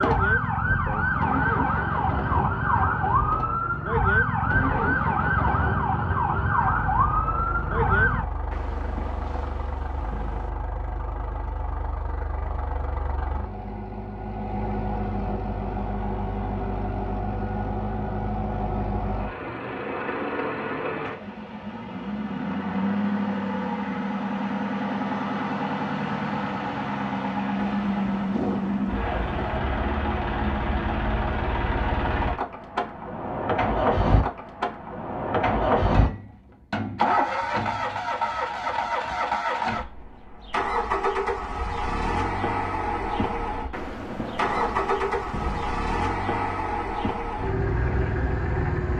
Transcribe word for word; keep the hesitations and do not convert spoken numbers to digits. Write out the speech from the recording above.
(no speech)